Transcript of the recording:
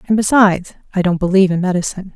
And besides, I don't believe in medicine.